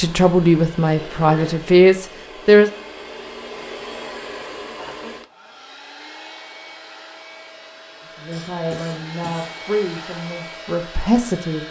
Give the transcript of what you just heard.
to trouble you with my private affairs. There is... Yes, I am now free from the rapacity